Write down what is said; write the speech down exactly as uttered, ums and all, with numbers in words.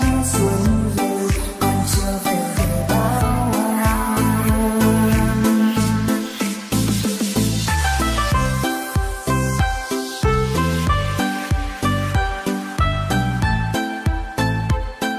(no speech)